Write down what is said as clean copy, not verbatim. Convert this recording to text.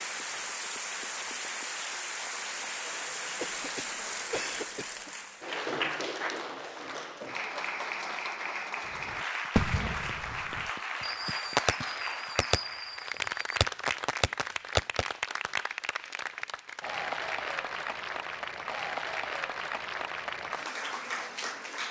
(no speech)